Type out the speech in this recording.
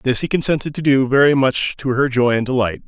This he consented to do very much to her joy and delight.